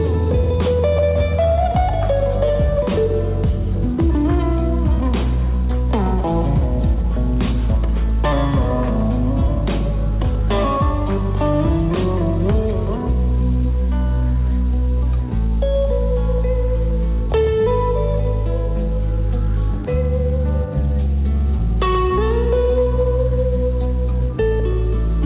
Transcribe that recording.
(no speech)